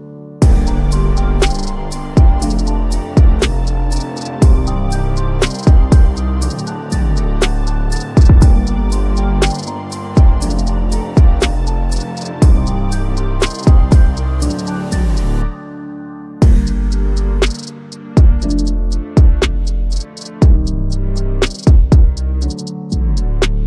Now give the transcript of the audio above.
(no speech)